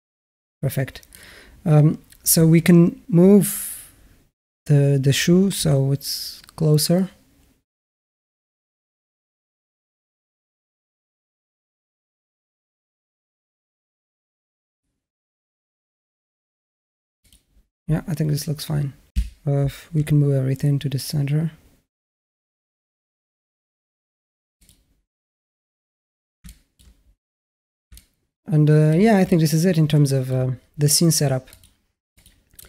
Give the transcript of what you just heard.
Perfect. So we can move the shoe so it's closer. Yeah, I think this looks fine. We can move everything to the center. And yeah, I think this is it in terms of the scene setup.